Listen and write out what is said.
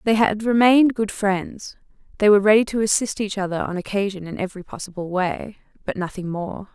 They had remained good friends. They were ready to assist each other on occasion in every possible way, but nothing more.